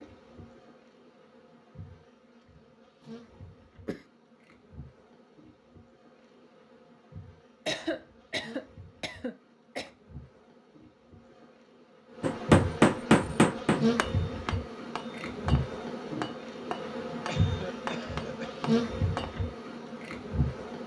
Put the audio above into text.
(no speech)